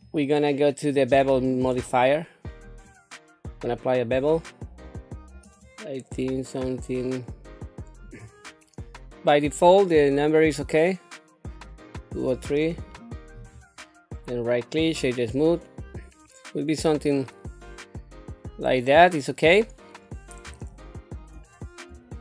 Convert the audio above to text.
we're gonna go to the bevel modifier. I'm gonna apply a bevel. 18, 17. By default, the number is okay. 203. Then right click, shade the smooth. Will be something like that. It's okay.